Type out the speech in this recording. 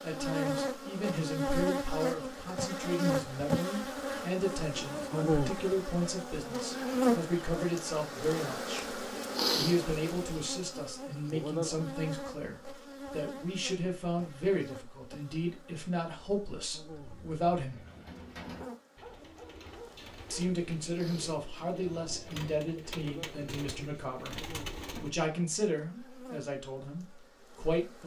At times, even his improved power of concentrating his memory and attention on particular points of business has recovered itself very much. He has been able to assist us in making some things clear that we should have found very difficult, indeed, if not hopeless, without him. He seemed to consider himself hardly less indebted to me than to Mr. Micawber, which I consider, as I told him, quite